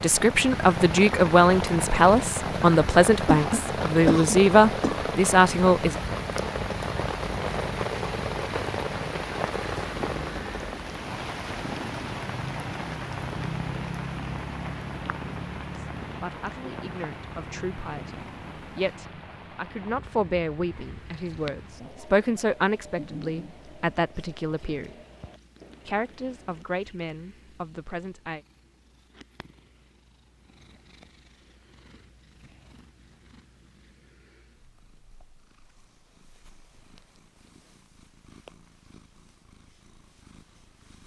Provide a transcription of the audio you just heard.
Description of the Duke of Wellington's palace on the pleasant banks of the Lusiva. This article is... but utterly ignorant of true piety. Yet I could not forbear weeping at his words, spoken so unexpectedly at that particular period. Characters of great men of the present age.